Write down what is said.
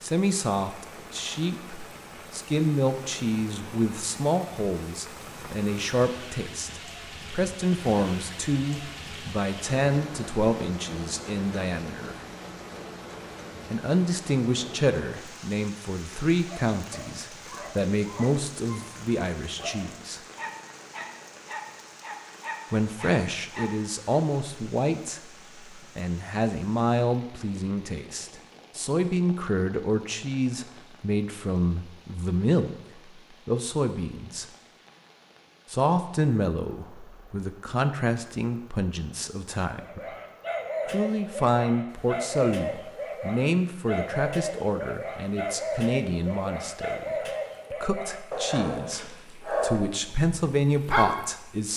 Semi-soft sheep skim milk cheese with small holes and a sharp taste. Preston forms 2 by 10 to 12 inches in diameter. An undistinguished cheddar named for the 3 counties that make most of the Irish cheese. When fresh, it is almost white and has a mild, pleasing taste. Soybean curd or cheese made from the milk of soybeans. Soft and mellow with a contrasting pungence of thyme. Truly fine Port Salut, named for the Trappist order and its Canadian monastery. Cooked cheese, to which Pennsylvania pot is